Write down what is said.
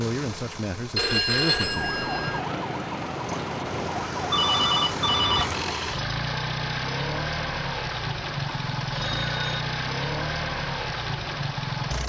in such matters as teaching arithmetic.